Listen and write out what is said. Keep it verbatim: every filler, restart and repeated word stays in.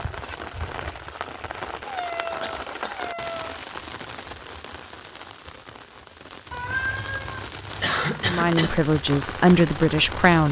Mining privileges under the British Crown.